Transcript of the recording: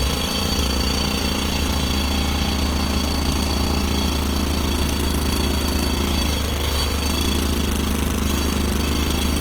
(no speech)